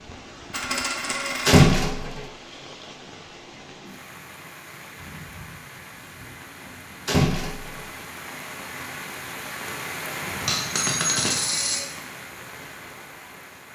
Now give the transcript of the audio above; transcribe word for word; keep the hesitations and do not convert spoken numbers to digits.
(no speech)